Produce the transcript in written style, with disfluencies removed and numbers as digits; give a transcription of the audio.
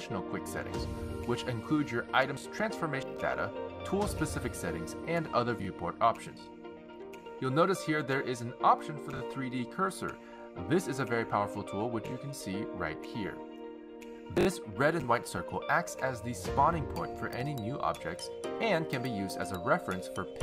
additional quick settings, which include your item's transformation data, tool-specific settings, and other viewport options. You'll notice here there is an option for the 3D cursor. This is a very powerful tool, which you can see right here. This red and white circle acts as the spawning point for any new objects and can be used as a reference for